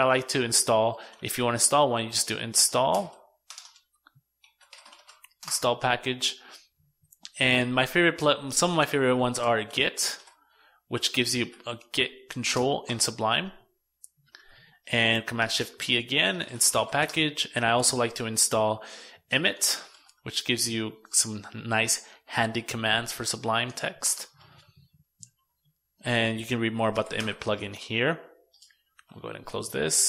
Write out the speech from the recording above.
I like to install. If you want to install one, you just do install package. And my favorite, some of my favorite ones are Git, which gives you a Git control in Sublime, and Command-Shift-P again, install package. And I also like to install Emmet, which gives you some nice handy commands for Sublime Text. And you can read more about the Emmet plugin here. We'll go ahead and close this.